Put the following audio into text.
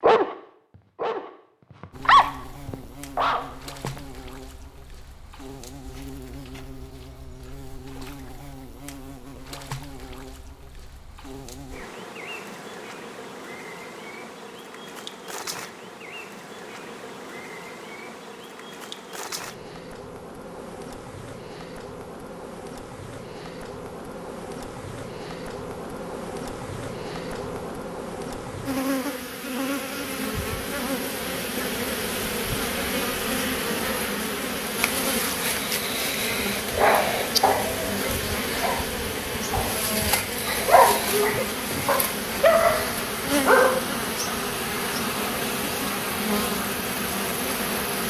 (no speech)